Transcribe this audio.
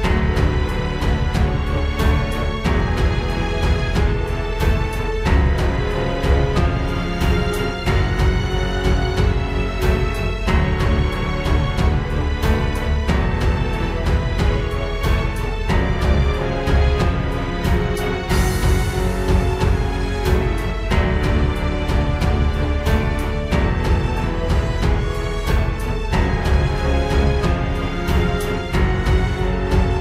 (no speech)